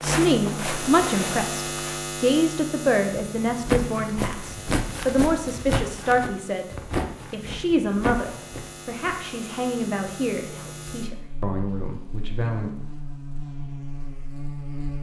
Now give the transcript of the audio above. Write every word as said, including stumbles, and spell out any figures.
Smee, much impressed, gazed at the bird as the nest was borne past, but the more suspicious Starkey said, "If she's a mother, perhaps she's hanging about here to help Peter." Drawing room, which Valen